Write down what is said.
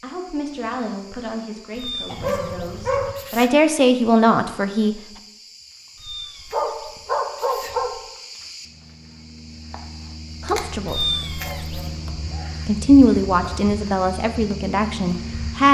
I hope Mr. Allen will put on his greatcoat when he goes, but I dare say he will not, for he... comfortable. Continually watched in Isabella's every look and action,